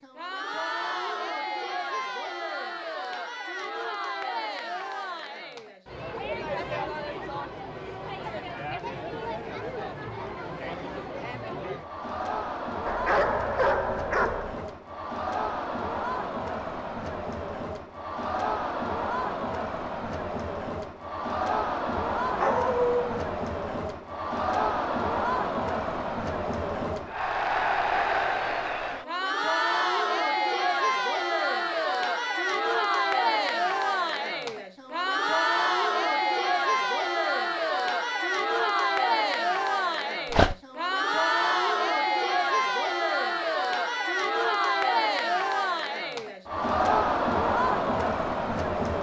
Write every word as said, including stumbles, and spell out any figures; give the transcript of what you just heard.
(no speech)